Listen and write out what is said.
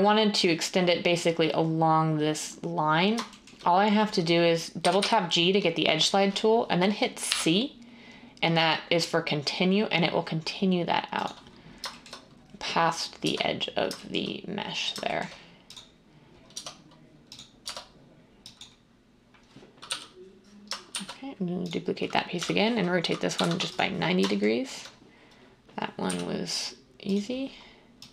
I wanted to extend it basically along this line. All I have to do is double tap G to get the edge slide tool and then hit C, and that is for continue, and it will continue that out past the edge of the mesh there. Okay, I'm going to duplicate that piece again and rotate this one just by 90 degrees. That one was easy.